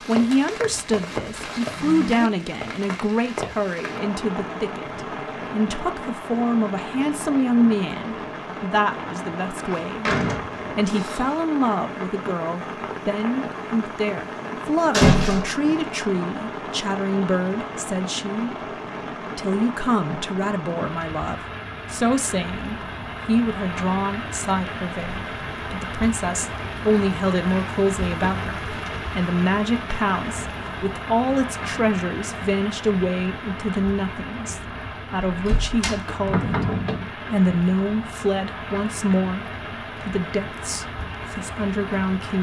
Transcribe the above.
When he understood this, he flew down again in a great hurry into the thicket, and took the form of a handsome young man. That was the best way. And he fell in love with the girl then and there. "Flutter from tree to tree, chattering bird," said she, "till you come to Ratibor, my love." So saying, he would have drawn aside her veil, but the princess only held it more closely about her, and the magic palace with all its treasures vanished away into the nothings out of which he had called it, and the gnome fled once more to the depths of his underground kingdom.